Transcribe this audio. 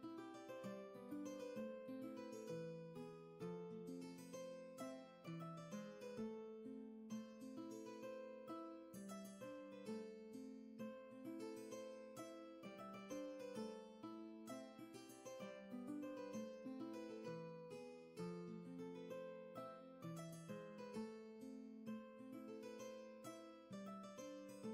(no speech)